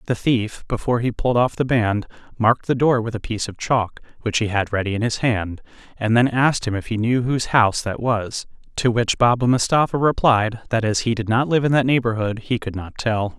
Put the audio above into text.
The thief, before he pulled off the band, marked the door with a piece of chalk, which he had ready in his hand, and then asked him if he knew whose house that was, to which Baba Mustapha replied that as he did not live in that neighborhood, he could not tell.